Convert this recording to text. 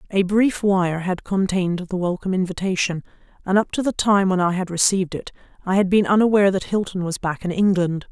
A brief wire had contained the welcome invitation, and up to the time when I had received it, I had been unaware that Hilton was back in England.